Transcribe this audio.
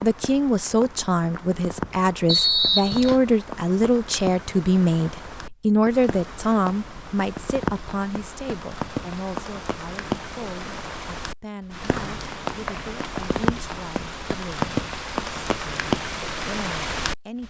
The king was so charmed with his address that he ordered a little chair to be made, in order that Tom might sit upon his table, and also a pallet of gold that spanned a house with a door an inch wide to live in. Certainly, anything